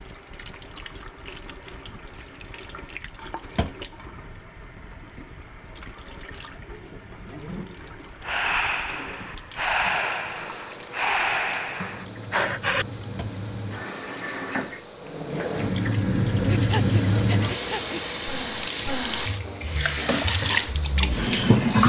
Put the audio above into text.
(no speech)